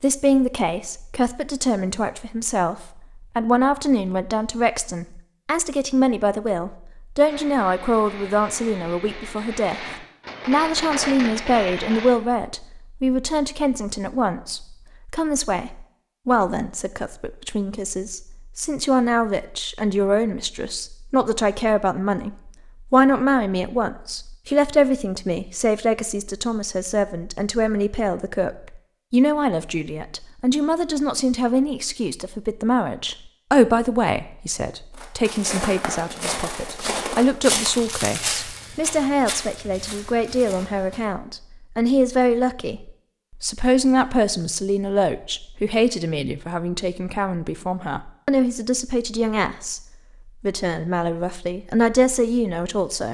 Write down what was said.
This being the case, Cuthbert determined to act for himself, and one afternoon went down to Rexton. As to getting money by the will, don't you know I quarrelled with Aunt Selina a week before her death? Now that Aunt Selina is buried and the will read, we return to Kensington at once. Come this way. Well then, said Cuthbert between kisses, since you are now rich and your own mistress, not that I care about the money, why not marry me at once? She left everything to me, save legacies to Thomas her servant and to Emily Pale the cook. You know I love Juliet, and your mother does not seem to have any excuse to forbid the marriage. Oh, by the way, he said, taking some papers out of his pocket, I looked up the Saul case. Mr. Hale speculated a great deal on her account, and he is very lucky. Supposing that person was Selina Loach, who hated Amelia for having taken Caranby from her. I know he's a dissipated young ass, returned Mallow roughly, and I dare say you know it also.